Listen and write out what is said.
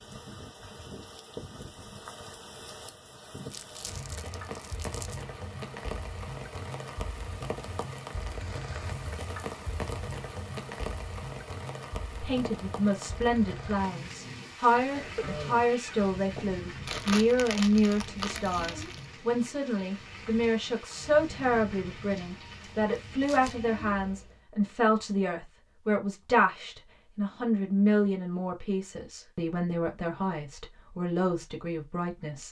Painted with the most splendid flowers. Higher and higher still they flew, nearer and nearer to the stars, when suddenly the mirror shook so terribly with grinning that it flew out of their hands and fell to the earth, where it was dashed in 100 million and more pieces. When they were at their highest or lowest degree of brightness,